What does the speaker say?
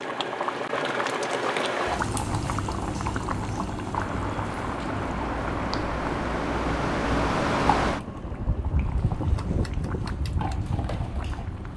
(no speech)